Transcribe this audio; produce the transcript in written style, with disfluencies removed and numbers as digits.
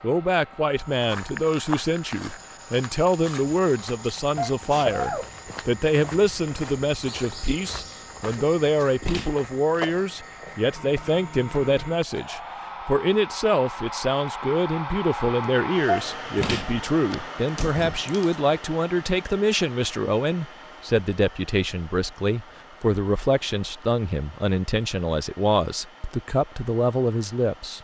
Go back, white man, to those who sent you, and tell them the words of the sons of fire, that they have listened to the message of peace, and though they are a people of warriors, yet they thanked him for that message. For in itself it sounds good and beautiful in their ears, if it be true. Then perhaps you would like to undertake the mission, Mr. Owen, said the deputation briskly, for the reflection stung him, unintentional as it was. The cup to the level of his lips,